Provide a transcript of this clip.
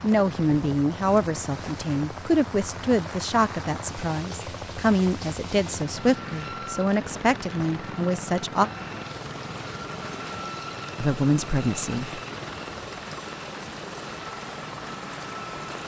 No human being, however self-contained, could have withstood the shock of that surprise, coming as it did so swiftly, so unexpectedly, and with such of a woman's pregnancy.